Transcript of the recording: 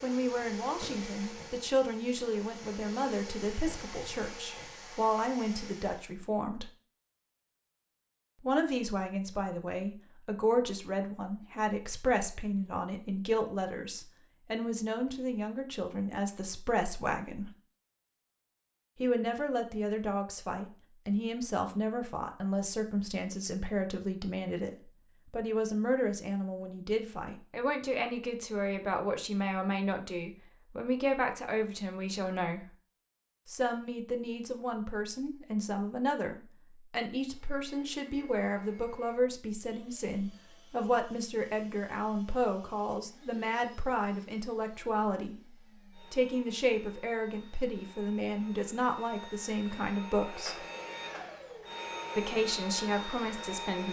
When we were in Washington, the children usually went with their mother to the Episcopal Church, while I went to the Dutch Reformed. One of these wagons, by the way, a gorgeous red one, had "Express" painted on it in gilt letters, and was known to the younger children as the "'Spress wagon." He would never let the other dogs fight, and he himself never fought unless circumstances imperatively demanded it. But he was a murderous animal when he did fight. It won't do any good to worry about what she may or may not do. When we go back to Overton we shall know. Some meet the needs of one person and some of another, and each person should beware of the book lover's besetting sin, of what Mr. Edgar Allan Poe calls the mad pride of intellectuality, taking the shape of arrogant pity for the man who does not like the same kind of books. Vacation she had promised to spend